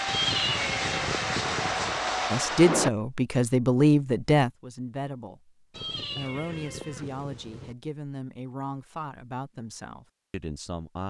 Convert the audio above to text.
did so because they believed that death was inevitable. An erroneous physiology had given them a wrong thought about themselves. In some